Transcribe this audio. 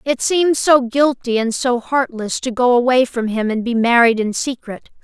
It seemed so guilty and so heartless to go away from him and be married in secret.